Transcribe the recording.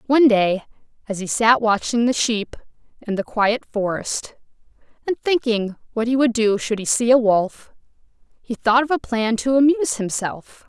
One day, as he sat watching the sheep in the quiet forest and thinking what he would do should he see a wolf, he thought of a plan to amuse himself.